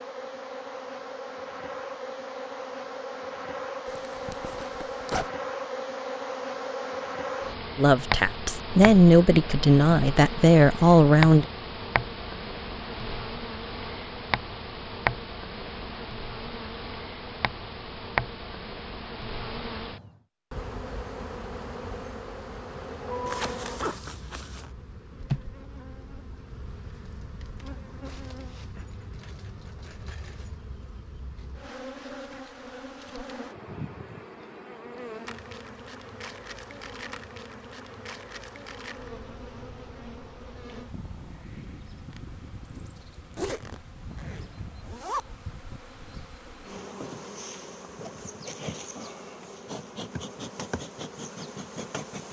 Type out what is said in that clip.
Love taps. Then nobody could deny that they're all round.